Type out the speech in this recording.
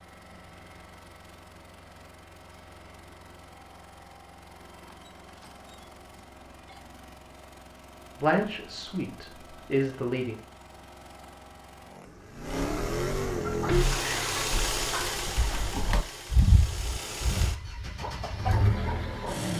Blanche Sweet is the leading.